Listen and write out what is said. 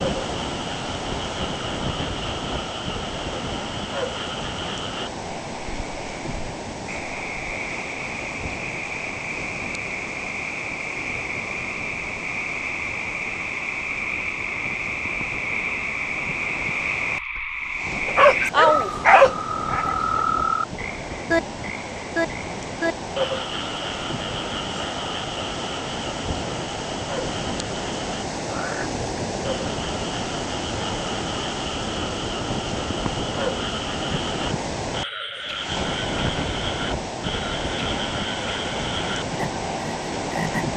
(no speech)